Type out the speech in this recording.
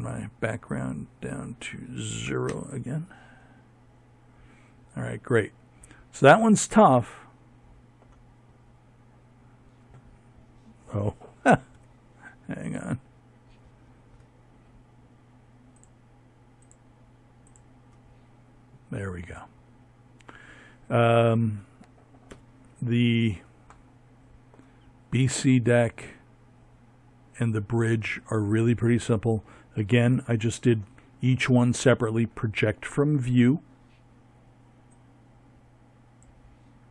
my background down to 0 again. All right, great. So that one's tough. Oh, hang on. There we go. The BC deck and the bridge are really pretty simple. Again, I just did each one separately. Project from view.